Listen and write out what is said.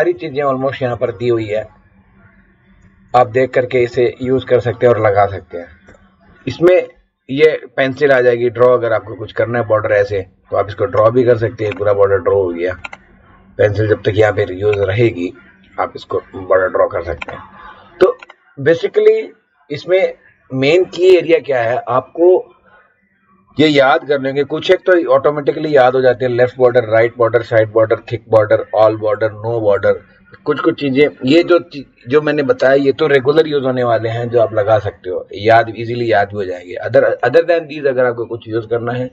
सारी चीज़ें ऑलमोस्ट यहाँ पर दी हुई है, आप देख करके इसे यूज़ कर सकते हैं और लगा सकते हैं। इसमें ये पेंसिल आ जाएगी ड्रॉ, अगर आपको कुछ करना है बॉर्डर ऐसे तो आप इसको ड्रॉ भी कर सकते हैं। पूरा बॉर्डर ड्रॉ हो गया, पेंसिल जब तक यहाँ पे यूज रहेगी आप इसको बॉर्डर ड्रॉ कर सकते हैं। तो बेसिकली इसमें मेन की एरिया क्या है, आपको ये याद कर लेंगे कुछ एक तो ऑटोमेटिकली याद हो जाते हैं, left border, right border, side border, thick border, all border, no border, कुछ चीजें ये जो मैंने बताया ये तो रेगुलर यूज होने वाले हैं जो आप लगा सकते हो, इजीली याद भी हो जाएंगे। अदर देन दीज अगर आपको कुछ यूज करना है